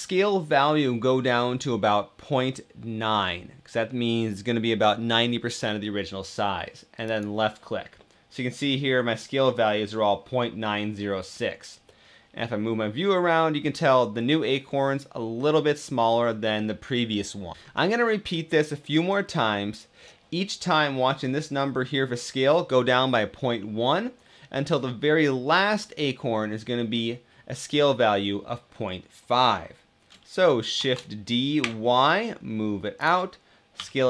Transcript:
scale value go down to about 0.9, because that means it's going to be about 90% of the original size, and then left click. So you can see here my scale values are all 0.906. And if I move my view around, you can tell the new acorn's a little bit smaller than the previous one. I'm going to repeat this a few more times, each time watching this number here for scale go down by 0.1 until the very last acorn is going to be a scale value of 0.5. So Shift D, Y, move it out, scale